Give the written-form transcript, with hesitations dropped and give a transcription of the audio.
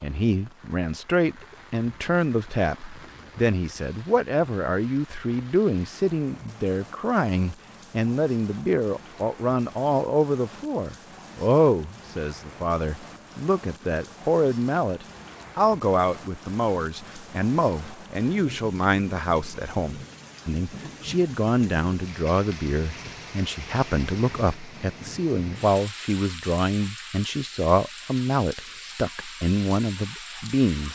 and he ran straight and turned the tap. Then he said, "Whatever are you three doing, sitting there crying, and letting the beer run all over the floor?" "Oh," says the father, "look at that horrid mallet. I'll go out with the mowers and mow, and you shall mind the house at home." She had gone down to draw the beer, and she happened to look up at the ceiling while she was drawing, and she saw a mallet stuck in one of the beams.